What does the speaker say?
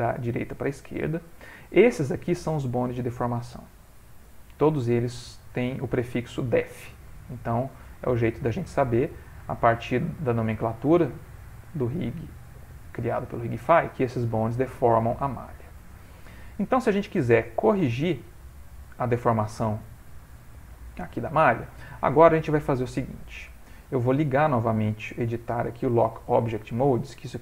da direita para a esquerda. Esses aqui são os bônus de deformação. Todos eles têm o prefixo def. Então, é o jeito da gente saber, a partir da nomenclatura do rig, criado pelo Rigify, que esses bônus deformam a malha. Então, se a gente quiser corrigir a deformação aqui da malha, agora a gente vai fazer o seguinte. Eu vou ligar novamente, editar aqui o Lock Object Modes, que isso